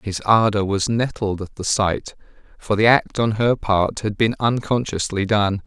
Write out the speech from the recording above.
His ardour was nettled at the sight, for the act on her part had been unconsciously done.